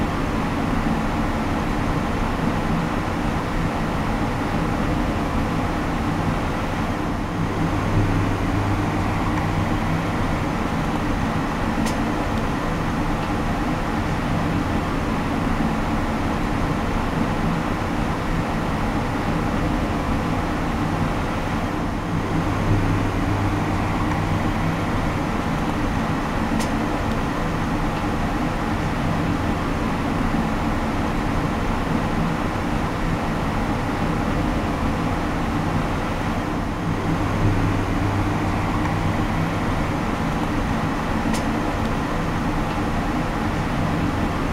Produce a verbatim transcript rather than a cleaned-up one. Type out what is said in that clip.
(no speech)